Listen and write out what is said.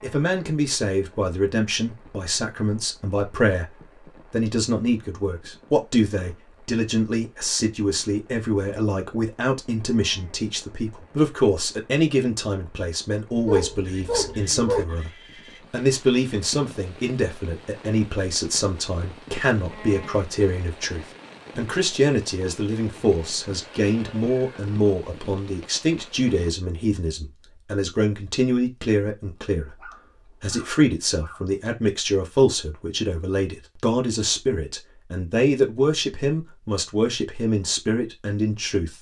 If a man can be saved by the redemption, by sacraments, and by prayer, then he does not need good works. What do they? Diligently, assiduously, everywhere alike, without intermission, teach the people. But of course, at any given time and place, men always believe in something or other. And this belief in something indefinite at any place at some time cannot be a criterion of truth. And Christianity as the living force has gained more and more upon the extinct Judaism and heathenism, and has grown continually clearer and clearer, as it freed itself from the admixture of falsehood which had overlaid it. God is a spirit, and they that worship him must worship him in spirit and in truth.